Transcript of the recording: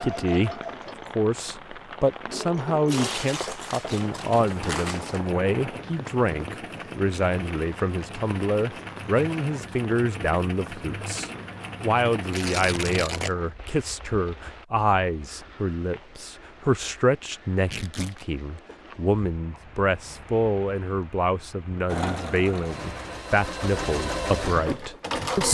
kitty, of course, but somehow you can't hop onto them in some way. He drank resignedly from his tumbler, running his fingers down the flutes. Wildly I lay on her, kissed her eyes, her lips, her stretched neck beating, woman's breasts full and her blouse of nun's veiling, fat nipples upright.